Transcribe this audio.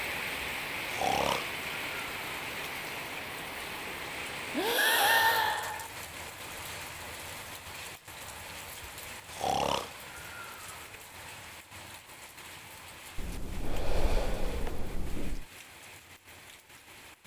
(no speech)